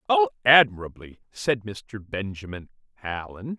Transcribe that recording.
"Oh, admirably," said Mr. Benjamin Allen.